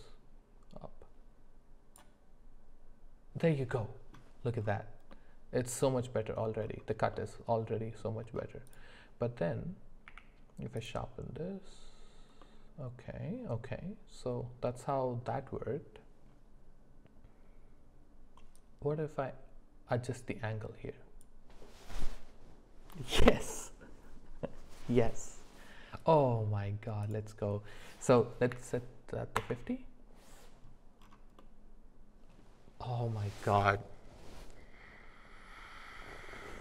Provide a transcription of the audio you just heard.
up. There you go. Look at that. It's so much better already. The cut is already so much better. But then if I sharpen this, okay, so that's how that worked. What if I adjust the angle here? Yes. Yes. Oh my God, let's go. So let's set that to 50. Oh my God.